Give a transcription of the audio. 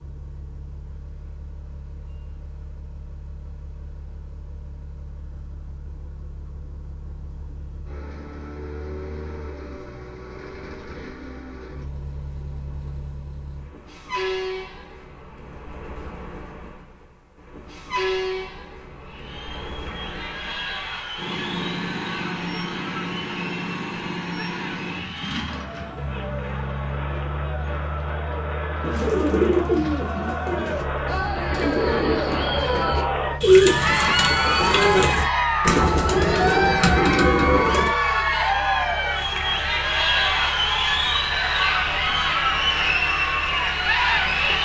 (no speech)